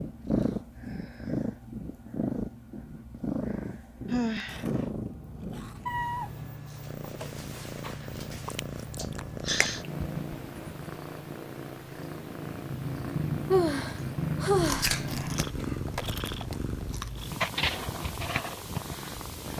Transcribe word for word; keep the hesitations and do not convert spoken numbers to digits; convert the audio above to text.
(no speech)